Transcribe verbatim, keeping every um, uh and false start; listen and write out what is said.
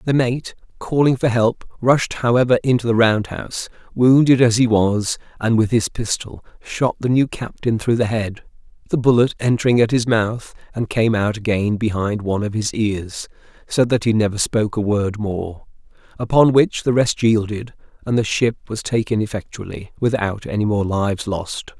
The mate, calling for help, rushed however into the roundhouse, wounded as he was, and with his pistol shot the new captain through the head, the bullet entering at his mouth and came out again behind one of his ears, so that he never spoke a word more, upon which the rest yielded, and the ship was taken effectually, without any more lives lost.